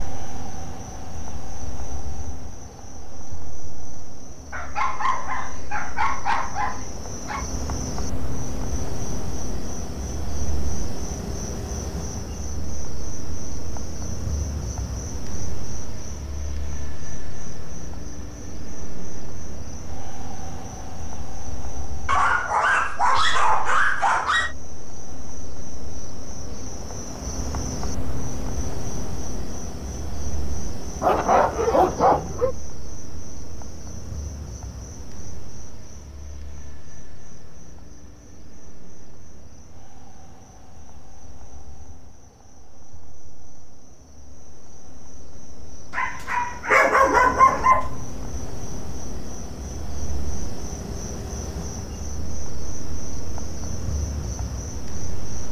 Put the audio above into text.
(no speech)